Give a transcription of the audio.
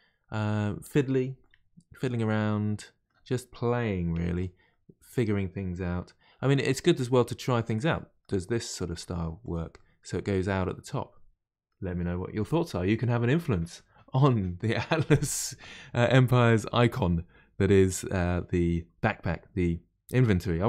fiddling around, just playing really, figuring things out. I mean, it's good as well to try things out. Does this sort of style work? So it goes out at the top. Let me know what your thoughts are. You can have an influence on the Atlas Empire's icon that is the backpack, the inventory.